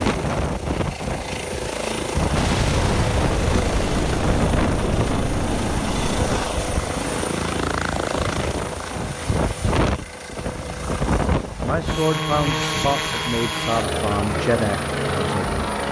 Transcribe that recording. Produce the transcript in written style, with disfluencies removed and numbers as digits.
My sword found spot that made Saab from Jeddah.